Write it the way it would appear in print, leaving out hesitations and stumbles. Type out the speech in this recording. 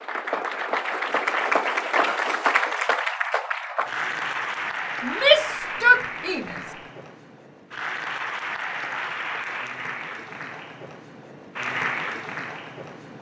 Mr. Penis.